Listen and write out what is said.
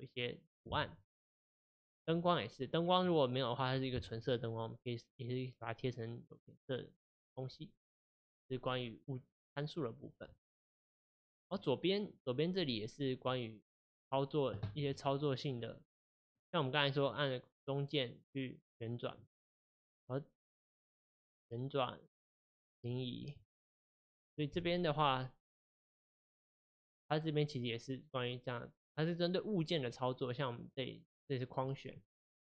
一些图案。灯光也是，灯光如果没有的话，它是一个纯色灯光，我们也是把它贴成有颜色的东西。这是关于参数的部分。左边这里也是关于一些操作性的，像我们刚才说按中键去旋转，旋转平移，所以这边的话，它这边其实也是关于这样，它是针对物件的操作，像我们这里是框选，